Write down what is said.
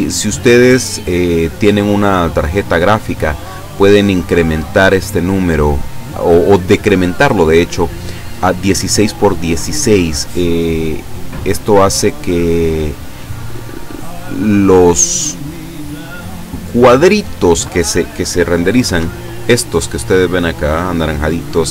Si ustedes tienen una tarjeta gráfica, pueden incrementar este número o decrementarlo, de hecho, a 16 por 16. Esto hace que los cuadritos que se renderizan, estos que ustedes ven acá, anaranjaditos,